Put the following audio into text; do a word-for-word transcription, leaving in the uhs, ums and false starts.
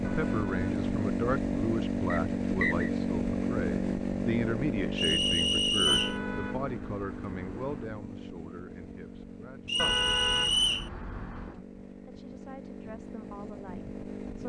Pepper ranges from a dark bluish black to a light silver gray, the intermediate shades being preferred, the body color coming well down the shoulder and hips gradually. That she decided to dress them all alike. So